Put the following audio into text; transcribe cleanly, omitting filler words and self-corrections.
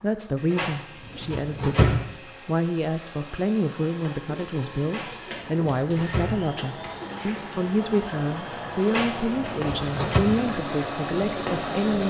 That's the reason, she added bitterly, why he asked for plenty of room when the cottage was built, and why we have not a lodger." On his return, the young police agent lamented this neglect of any